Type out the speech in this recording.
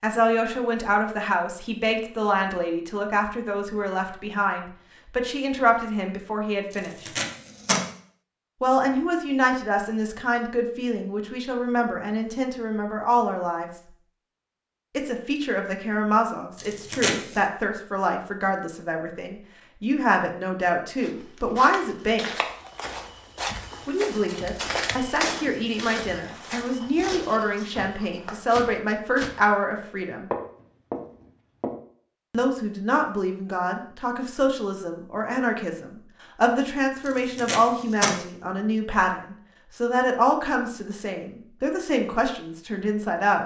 As Alyosha went out of the house he begged the landlady to look after those who were left behind, but she interrupted him before he had finished. "Well, and who has united us in this kind good feeling which we shall remember and intend to remember all our lives? It's a feature of the Karamazovs, it's true, that thirst for life regardless of everything. You have it, no doubt, too. But why is it baked? Would you believe it? I sat here eating my dinner, and was nearly ordering champagne to celebrate my first hour of freedom. Those who do not believe in God talk of socialism or anarchism, of the transformation of all humanity on a new pattern, so that it all comes to the same. They're the same questions turned inside out.